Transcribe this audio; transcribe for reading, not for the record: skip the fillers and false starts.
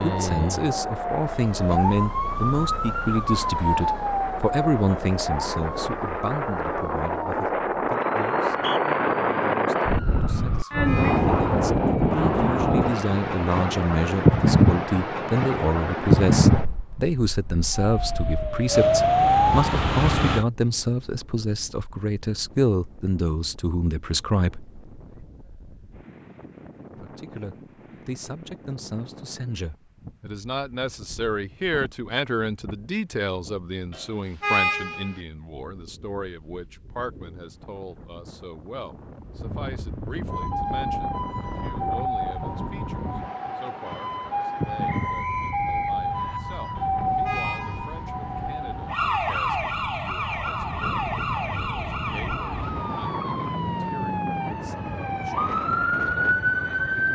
good sense is, of all things among men, the most equally distributed, for everyone thinks himself so abundantly provided with it that those most able to satisfy anything else do not usually desire a larger measure of this quality than they already possess. They who set themselves to give precepts must of course regard themselves as possessed of greater skill than those to whom they prescribe. In particular, they subject themselves to censure. It is not necessary here to enter into the details of the ensuing French and Indian War, the story of which Parkman has told us so well. Suffice it briefly to mention a few only of its features. So far, as they that keep Ohio itself. Meanwhile, the French of Canada were casting the Iroquois according to Ohio as a gateway to the conquering of the interior, and somehow cheating them ultimately.